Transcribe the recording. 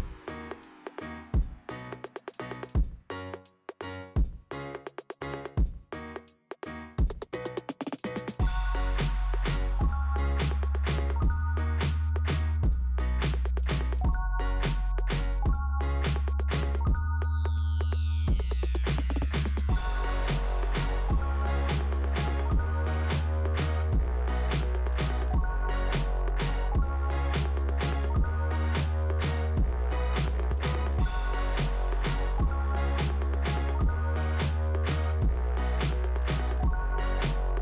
(no speech)